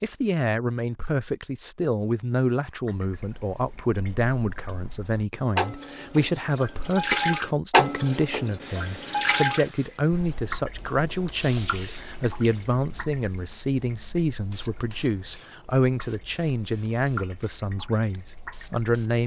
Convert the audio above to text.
If the air remained perfectly still with no lateral movement or upward and downward currents of any kind, we should have a perfectly constant condition of things, subjected only to such gradual changes as the advancing and receding seasons would produce owing to the change in the angle of the sun's rays, under a name